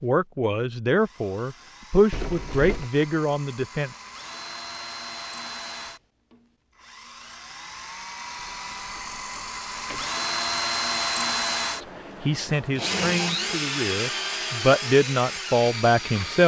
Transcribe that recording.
Work was, therefore, pushed with great vigor on the defense. He sent his trains to the rear, but did not fall back himself.